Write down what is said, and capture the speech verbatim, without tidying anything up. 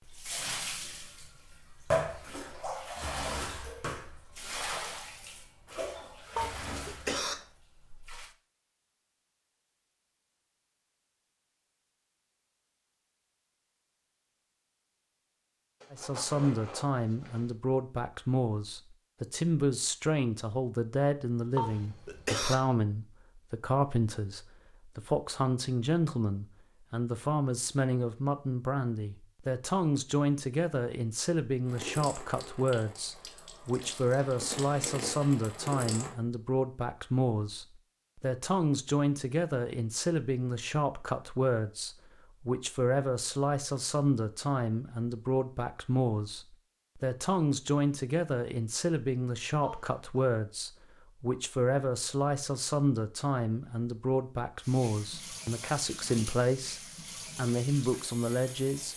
asunder time and the broad-backed moors, the timbers strain to hold the dead and the living, the ploughmen, the carpenters, the fox-hunting gentlemen, and the farmers smelling of mutton brandy. Their tongues join together in syllabing the sharp-cut words, which forever slice asunder time and the broad-backed moors. Their tongues join together in syllabing the sharp-cut words, which forever slice asunder time and the broad-backed moors. Their tongues join together in syllabing the sharp-cut words, which forever slice asunder time and the broad-backed moors. And the cassocks in place, and the hymn books on the ledges,